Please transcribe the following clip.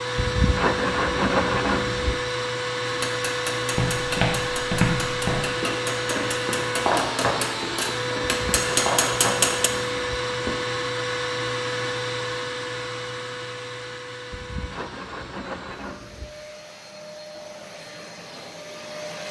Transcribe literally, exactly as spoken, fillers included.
(no speech)